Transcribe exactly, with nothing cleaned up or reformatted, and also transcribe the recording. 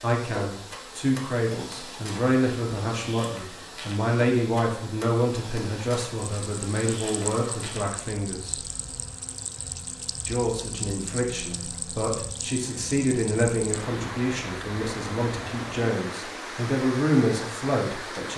I can, two cradles, and very little of the Hashimoto, and my lady wife with no one to pin her dress for her but the maid of all work with black fingers. Jaw such an infliction, but she succeeded in levying a contribution from Missus Montacute Jones, and there were rumours afloat that